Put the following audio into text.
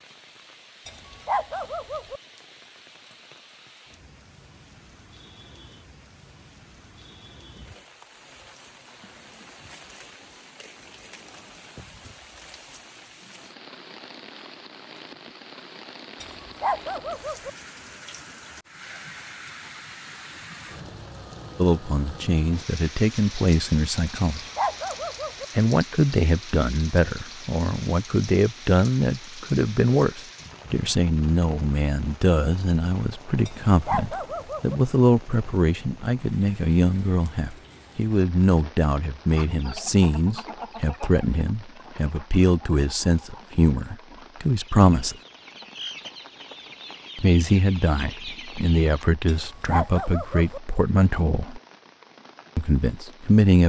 Upon the change that had taken place in her psychology. And what could they have done better? Or what could they have done that could have been worse? Dare say no man does, and I was pretty confident that with a little preparation I could make a young girl happy. He would no doubt have made him scenes, have threatened him, have appealed to his sense of humor, to his promises. Maisie had died in the effort to strap up a great portmanteau. I'm convinced committing a